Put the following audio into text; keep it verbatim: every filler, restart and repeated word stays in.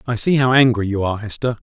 I see how angry you are, Hester.